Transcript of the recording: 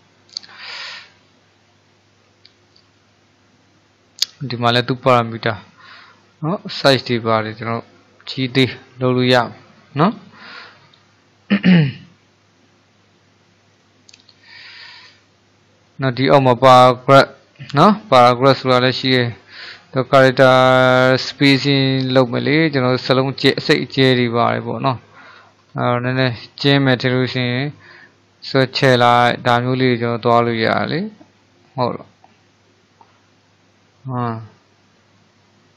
ဒီမှာလည်းသူ parameter နော် size တွေပါတယ်ကျွန်တော်ကြီးသေးလုပ်လို့ရနော်နော်ဒီအောက်မှာ paragraph နော် paragraph ဆိုတာလည်းရှိတယ်တော့ character spacing လုပ်မယ်လေကျွန်တော်စလုံးကျအစိတ်အကျဲတွေပါတယ်ပေါ့နော်နည်းနည်းကျင်းမယ်ထင်လို့ရှိရင်ဆွဲချဲလိုက်ဒါမျိုးလေးကျွန်တော်သွားလို့ရတယ်လေဟုတ်လား